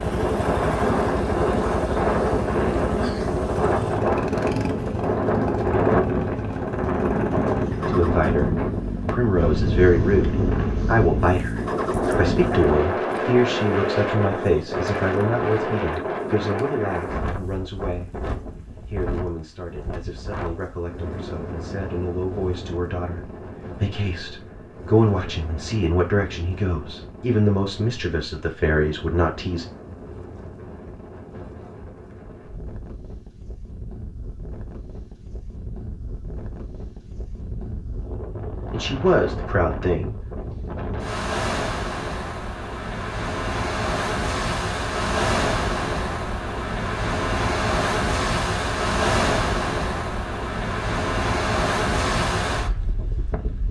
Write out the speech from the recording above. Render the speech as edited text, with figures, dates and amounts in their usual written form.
To a fighter, Primrose is very rude. I will bite her. If I speak to her, he or she looks up in my face as if I were not worth eating, gives a little laugh, and runs away. Here the woman started, as if suddenly recollecting herself, and said in a low voice to her daughter, "Make haste. Go and watch him, and see in what direction he goes." Even the most mischievous of the fairies would not tease him. And she was the proud thing.